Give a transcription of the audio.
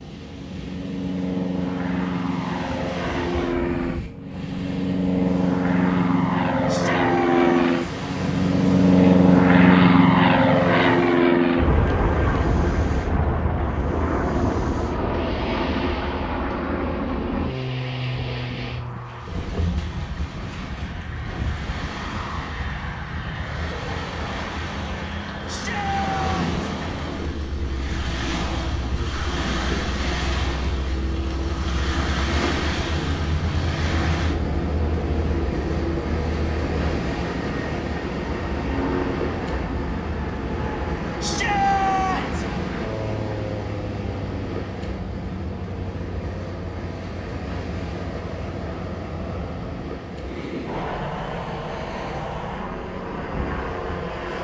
(no speech)